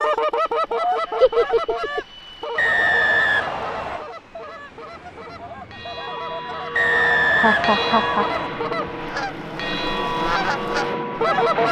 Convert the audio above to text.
Ha ha ha ha.